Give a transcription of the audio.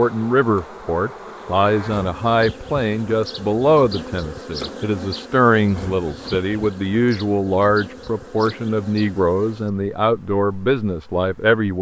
Important River Port lies on a high plain just below the Tennessee. It is a stirring little city with the usual large proportion of Negroes and the outdoor business life everywhere